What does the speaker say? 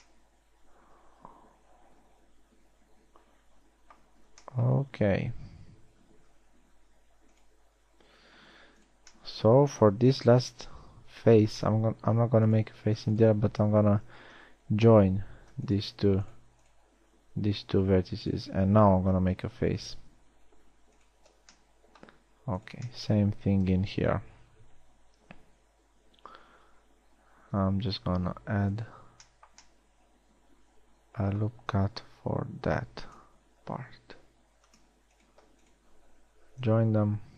Okay, so for this last face, I'm not gonna make a face in there, but I'm gonna join these two vertices, and now I'm gonna make a face. Okay, same thing in here. I'm just gonna add a loop cut for that part. Join them,